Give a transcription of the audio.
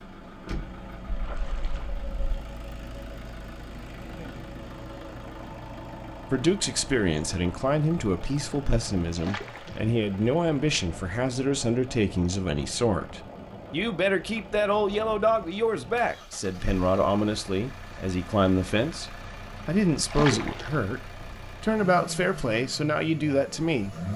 Verduc's experience had inclined him to a peaceful pessimism, and he had no ambition for hazardous undertakings of any sort. "You better keep that old yellow dog of yours back," said Penrod ominously, as he climbed the fence. "I didn't suppose it would hurt. Turnabout's fair play, so now you do that to me."